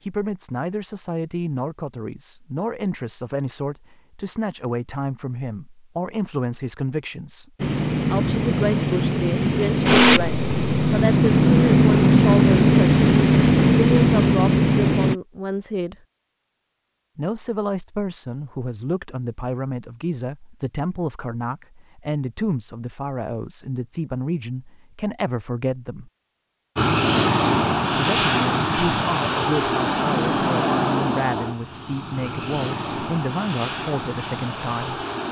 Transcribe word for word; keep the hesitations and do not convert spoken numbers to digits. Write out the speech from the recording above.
He permits neither society nor coteries, nor interests of any sort, to snatch away time from him, or influence his convictions. Out of the great bush there, drenched with rain, so that as soon as one's shoulder touches, millions of drops drip on one's head. No civilized person who has looked on the Pyramid of Giza, the Temple of Karnak, and the tombs of the pharaohs in the Theban region can ever forget them. The veterinary used off a good half hour for a winding ravine with steep naked walls when the vanguard halted a second time.